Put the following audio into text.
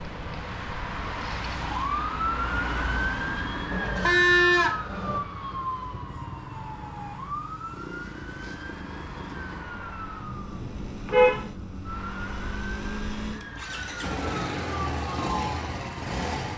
(no speech)